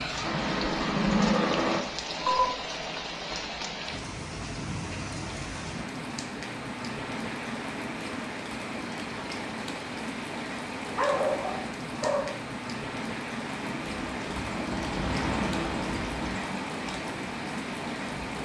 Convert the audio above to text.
(no speech)